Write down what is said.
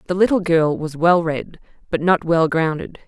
The little girl was well read, but not well grounded.